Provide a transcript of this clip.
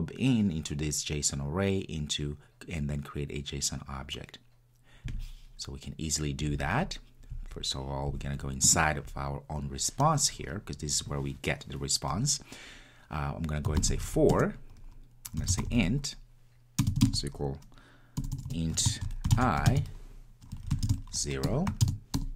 into this JSON array and then create a JSON object. So we can easily do that. First of all, we're going to go inside of our own response here, because this is where we get the response. I'm going to go and say for, I'm going to say int is equal int I 0,